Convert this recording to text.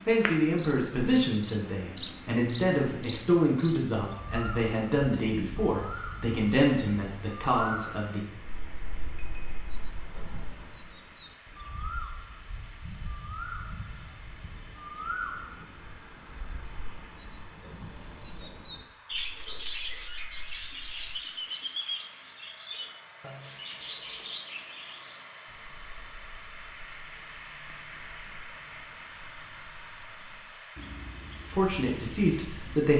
Fancy the Emperor's position, said they, and instead of extolling Kutuzov as they had done the day before, they condemned him as the cause of the fortunate deceased that they